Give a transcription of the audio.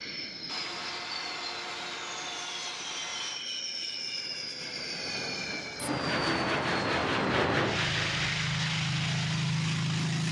(no speech)